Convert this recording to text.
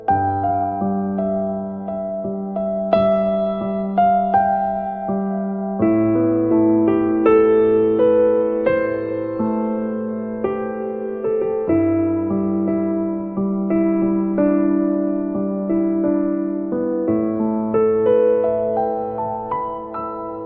(no speech)